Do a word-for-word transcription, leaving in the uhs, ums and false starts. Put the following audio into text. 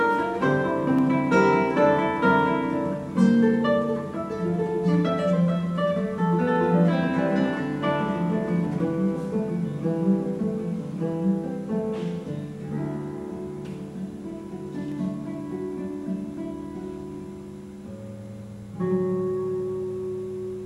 (no speech)